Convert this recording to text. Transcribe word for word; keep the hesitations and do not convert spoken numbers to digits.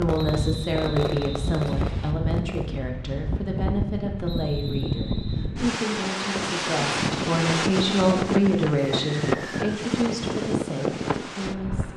will necessarily be of somewhat elementary character for the benefit of the lay reader, who can address for an occasional reiteration introduced for the sake of